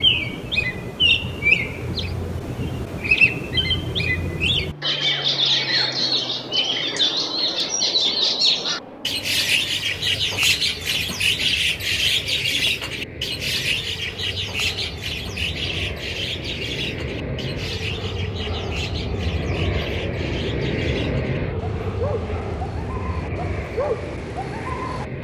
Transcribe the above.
(no speech)